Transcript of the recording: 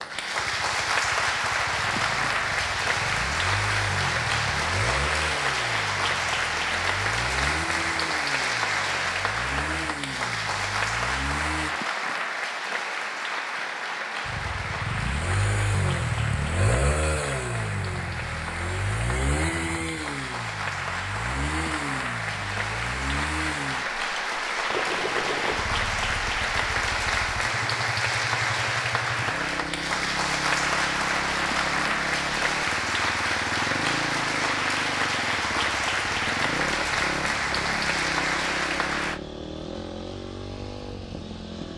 (no speech)